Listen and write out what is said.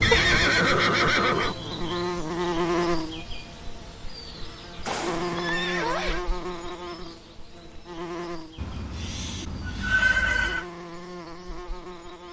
(no speech)